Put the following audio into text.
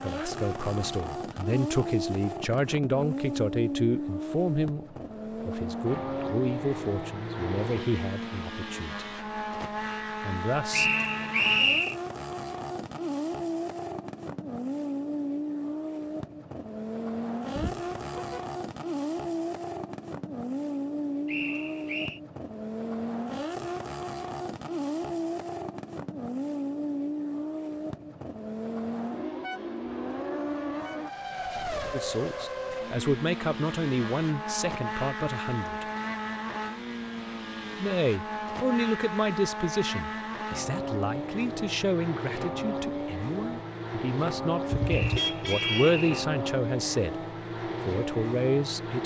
Velasco promised all, and then took his leave, charging Don Quixote to inform him of his good or evil fortunes whenever he had an opportunity. And thus souls, as would make up not only 1/2 part, but 100. Nay, only look at my disposition. Is that likely to show ingratitude to anyone? He must not forget what worthy Sancho has said, for it will raise